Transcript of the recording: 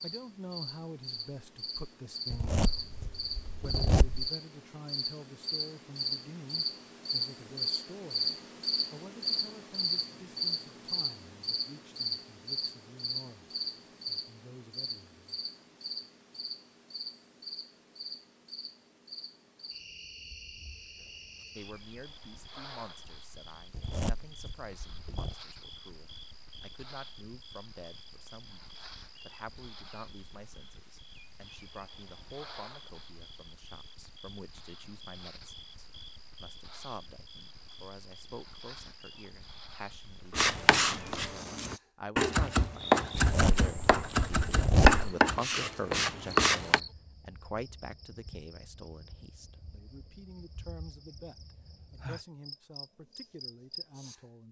I don't know how it is best to put this thing, whether it would be better to try and tell the story from the beginning, as if it were a story, or whether to tell it from this distance of time as it reached me from the lips of Leonora, or from those of Edward. They were mere beastly monsters, said I. Nothing surprising if monsters were cruel. I could not move from bed for some weeks, but happily did not lose my senses, and she brought me the whole pharmacopoeia from the shops, from which to choose my medicines. Must have sobbed, I think, for as I spoke close at her ear, passionately I was startled by her familiarity, and with conscious courage rejected the door, and quite back to the cave I stole in haste. Repeating the terms of the bet, addressing himself particularly to Anatole and